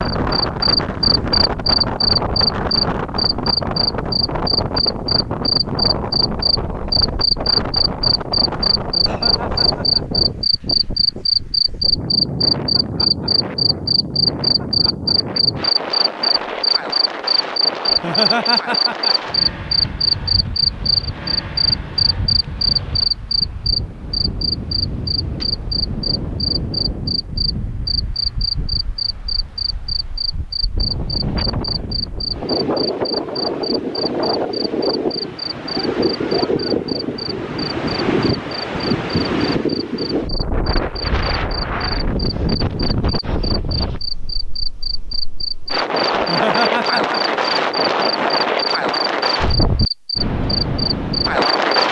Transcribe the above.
(no speech)